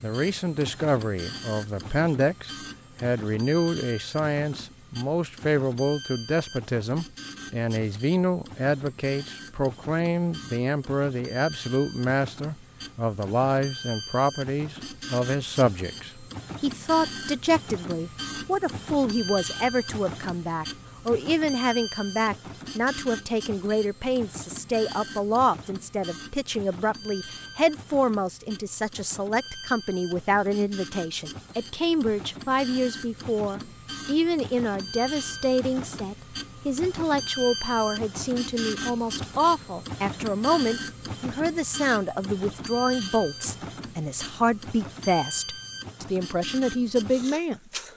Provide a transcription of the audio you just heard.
The recent discovery of the Pandects had renewed a science most favorable to despotism, and his venal advocates proclaimed the emperor the absolute master of the lives and properties of his subjects. He thought dejectedly what a fool he was ever to have come back, or even having come back, not to have taken greater pains to stay up aloft instead of pitching abruptly head foremost into such a select company without an invitation. At Cambridge 5 years before, even in our devastating set, his intellectual power had seemed to me almost awful. After a moment, he heard the sound of the withdrawing bolts, and his heart beat fast. It's the impression that he's a big man.